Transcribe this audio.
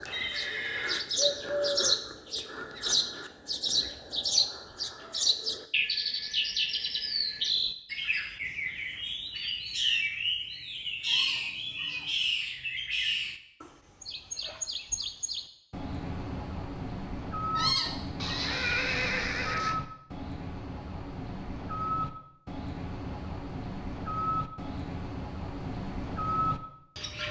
(no speech)